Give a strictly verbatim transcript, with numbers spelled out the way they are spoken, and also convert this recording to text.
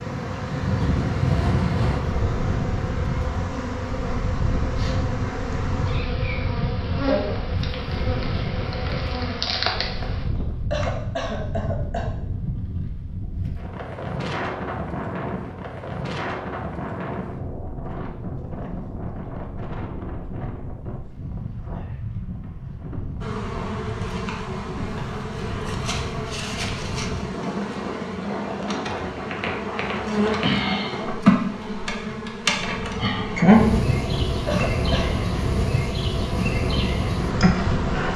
Okay.